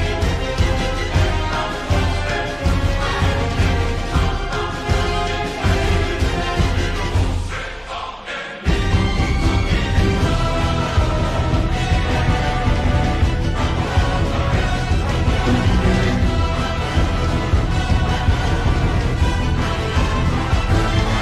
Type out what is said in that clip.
(no speech)